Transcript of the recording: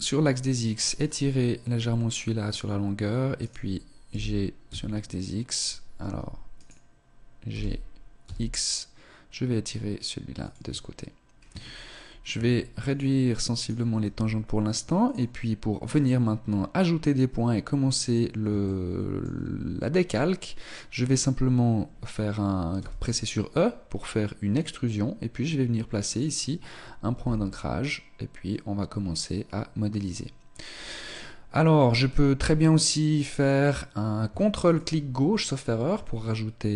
sur l'axe des X, étirer légèrement celui-là sur la longueur, et puis j'ai sur l'axe des X, alors j'ai X, je vais étirer celui-là de ce côté. Je vais réduire sensiblement les tangentes pour l'instant, et puis pour venir maintenant ajouter des points et commencer la décalque, je vais simplement presser sur E pour faire une extrusion, et puis je vais venir placer ici un point d'ancrage, et puis on va commencer à modéliser. Alors je peux très bien aussi faire un CTRL-clic gauche sauf erreur pour rajouter